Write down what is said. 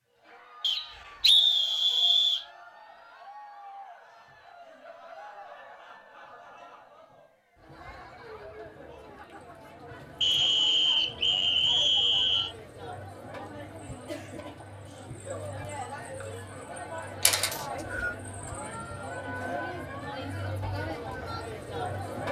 (no speech)